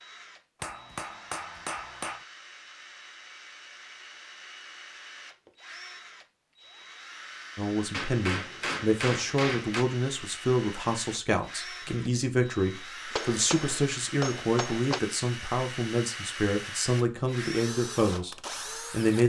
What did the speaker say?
Was impending, and they felt sure that the wilderness was filled with hostile scouts, an easy victory, for the superstitious Iroquois believed that some powerful medicine spirit had suddenly come to the aid of their foes, and they made